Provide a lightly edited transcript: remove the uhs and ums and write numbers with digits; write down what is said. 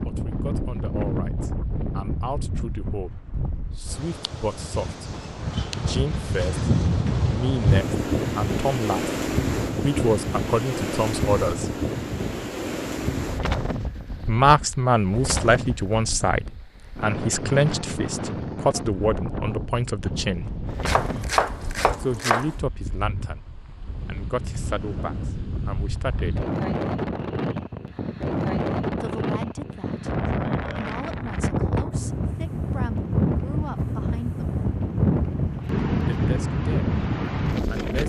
but we got under all right. I'm out through the hole. Swift but soft. Jim first, me next, and Tom last, which was according to Tom's orders. Mark's man moved slightly to one side, and his clenched fist caught the warden on the point of the chin. So he lit up his lantern and got his saddlebags, and we started. The lad did that, and all at once a close, thick bramble grew up behind them. The desk there, and less